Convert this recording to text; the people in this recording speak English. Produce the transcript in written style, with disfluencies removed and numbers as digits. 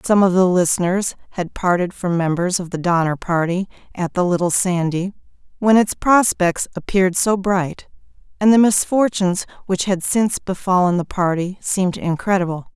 Some of the listeners had parted from members of the Donner Party at the Little Sandy, when its prospects appeared so bright, and the misfortunes which had since befallen the party seemed incredible.